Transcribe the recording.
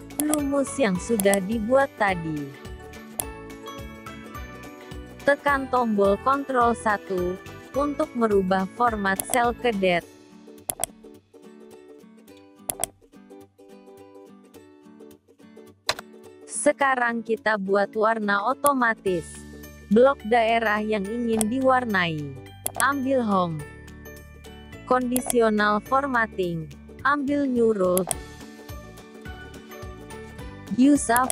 rumus yang sudah dibuat tadi. Tekan tombol Ctrl 1 untuk merubah format sel ke DAT. Sekarang kita buat warna otomatis. Blok daerah yang ingin diwarnai. Ambil Home. Conditional Formatting. Ambil New Rule. Use a